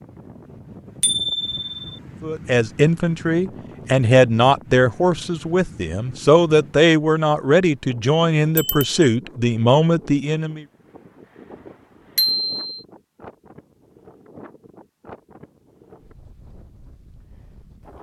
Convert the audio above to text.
as infantry, and had not their horses with them, so that they were not ready to join in the pursuit the moment the enemy.